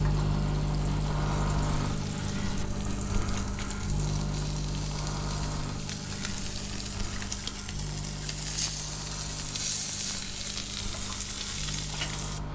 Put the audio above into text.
(no speech)